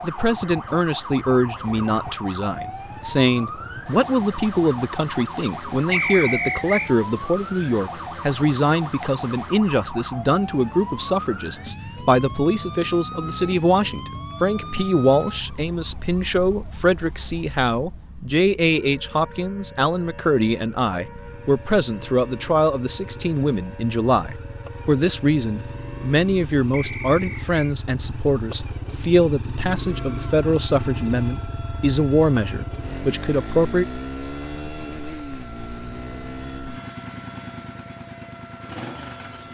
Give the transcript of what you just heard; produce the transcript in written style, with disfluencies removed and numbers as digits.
The president earnestly urged me not to resign, saying, "What will the people of the country think when they hear that the collector of the Port of New York has resigned because of an injustice done to a group of suffragists by the police officials of the city of Washington?" Frank P. Walsh, Amos Pinchot, Frederick C. Howe, J.A.H. Hopkins, Alan McCurdy, and I were present throughout the trial of the 16 women in July. For this reason, many of your most ardent friends and supporters feel that the passage of the federal suffrage amendment is a war measure which could appropriate